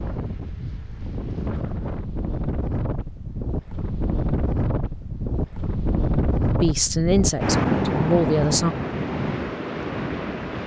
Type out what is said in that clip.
Beasts and insects on all the other side.